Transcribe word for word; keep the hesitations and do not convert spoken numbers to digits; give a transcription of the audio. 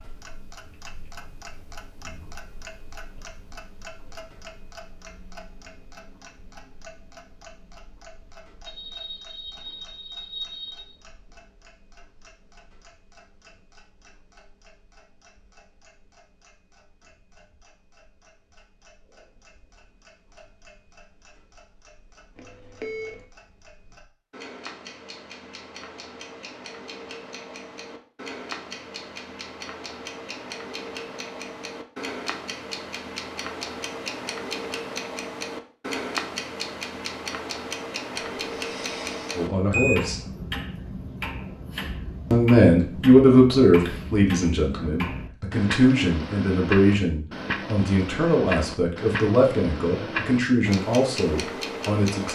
On a horse. And then you would have observed, ladies and gentlemen, a contusion and an abrasion on the internal aspect of the left ankle, a contusion also on its